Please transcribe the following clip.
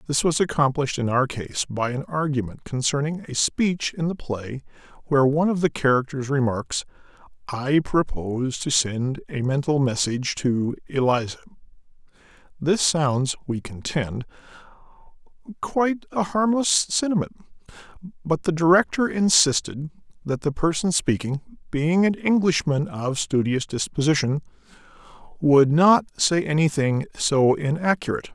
This was accomplished in our case by an argument concerning a speech in the play where one of the characters remarks, "I propose to send a mental message to Eliza." This sounds, we contend, quite a harmless sentiment, but the director insisted that the person speaking, being an Englishman of studious disposition, would not say anything so inaccurate.